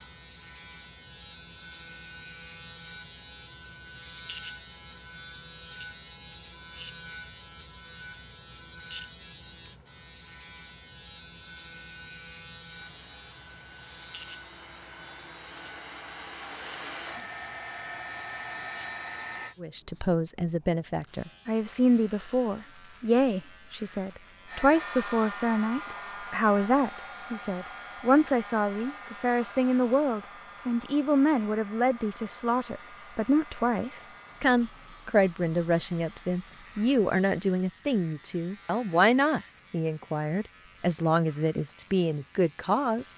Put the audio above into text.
Wish to pose as a benefactor. I have seen thee before. Yea, she said, twice before, fair knight. How is that? He said. Once I saw thee, the fairest thing in the world, and evil men would have led thee to slaughter, but not twice. Come, cried Brenda, rushing up to them. You are not doing a thing, you two. Well, why not? He inquired. As long as it is to be in a good cause.